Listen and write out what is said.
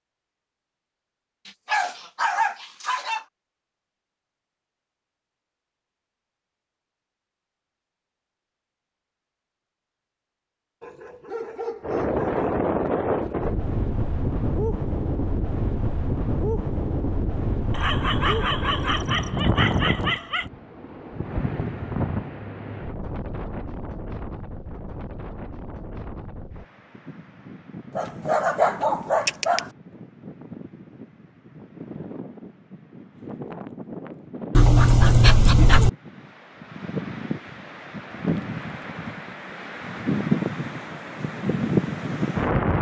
(no speech)